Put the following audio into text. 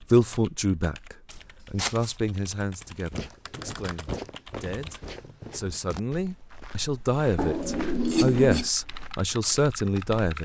Villefort drew back, and clasping his hands together, exclaimed, "Dead? So suddenly? I shall die of it. Oh yes, I shall certainly die of